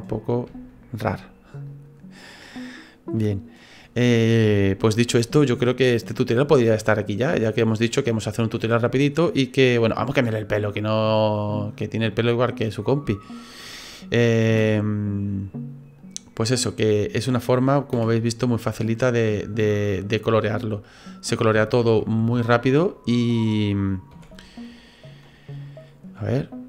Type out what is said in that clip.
un poco raro. Bien. Pues dicho esto, yo creo que este tutorial podría estar aquí ya que hemos dicho que vamos a hacer un tutorial rapidito y que, bueno, vamos a cambiar el pelo, que tiene el pelo igual que su compi. Pues eso, que es una forma, como habéis visto, muy facilita de colorearlo. Se colorea todo muy rápido y... A ver,